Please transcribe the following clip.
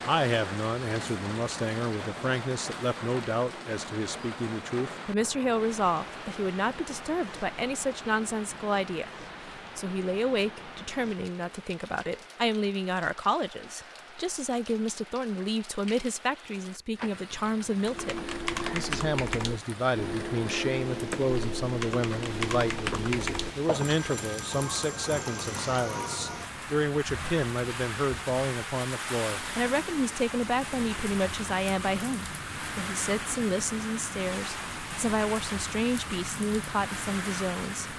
I have none, answered the mustanger with a frankness that left no doubt as to his speaking the truth. But Mr. Hale resolved that he would not be disturbed by any such nonsensical idea, so he lay awake, determining not to think about it. I am leaving out our colleges, just as I give Mr. Thornton leave to omit his factories in speaking of the charms of Milton. Mrs. Hamilton was divided between shame at the close of some of the women and delight with the music. There was an interval, some 6 seconds of silence, during which a pin might have been heard falling upon the floor. And I reckon he's taken aback by me pretty much as I am by him, for he sits and listens and stares, as if I were some strange beast newly caught in some of the zones.